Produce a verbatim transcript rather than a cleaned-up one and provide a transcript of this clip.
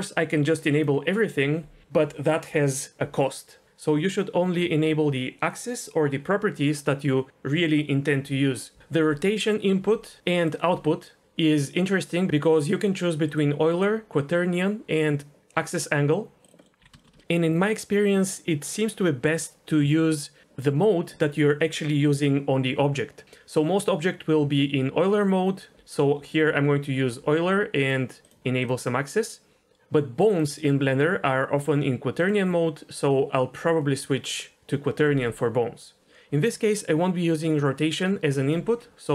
I can just enable everything, but that has a cost. So you should only enable the access or the properties that you really intend to use. The rotation input and output is interesting because you can choose between Euler, quaternion, and axis angle. And in my experience, it seems to be best to use the mode that you're actually using on the object. So most object will be in Euler mode. So here I'm going to use Euler and enable some access. But bones in Blender are often in quaternion mode, so I'll probably switch to quaternion for bones. In this case, I won't be using rotation as an input, so